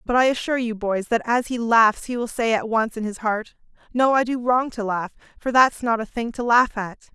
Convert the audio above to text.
But I assure you, boys, that as he laughs he will say at once in his heart, 'No, I do wrong to laugh, for that's not a thing to laugh at.'